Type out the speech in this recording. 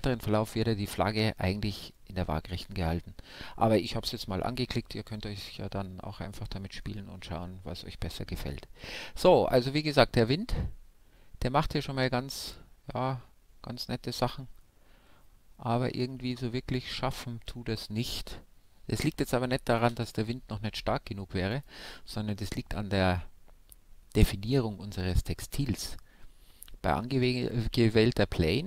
weiteren Verlauf wird die Flagge eigentlich in der Waagrechten gehalten. Aber ich habe es jetzt mal angeklickt, ihr könnt euch ja dann auch einfach damit spielen und schauen, was euch besser gefällt. So, also wie gesagt, der Wind, der macht hier schon mal ganz nette Sachen. Aber irgendwie so wirklich schaffen tut es nicht. Das liegt jetzt aber nicht daran, dass der Wind noch nicht stark genug wäre, sondern das liegt an der Definierung unseres Textils. Bei angewählter Plane